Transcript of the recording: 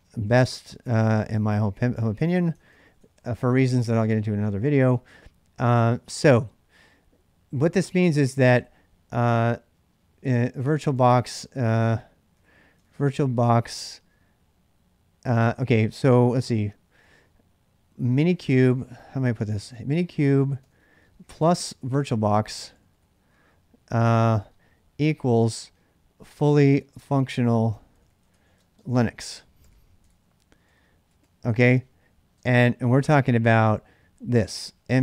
best, in my opinion, for reasons that I'll get into in another video. So what this means is that VirtualBox, okay, so let's see, Minikube, how am I put this? Minikube plus VirtualBox equals fully functional Linux. Okay, and we're talking about this